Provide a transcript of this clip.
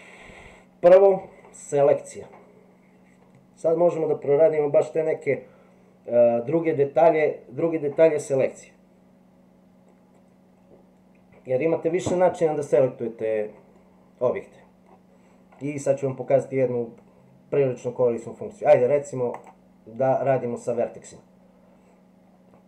Prvo, selekcija. Sad možemo da proradimo baš te neke druge detalje selekcije. Jer imate više načina da selektujete objekte. I sad ću vam pokazati jednu prilično korisnu funkciju. Ajde, recimo da radimo sa vertexima.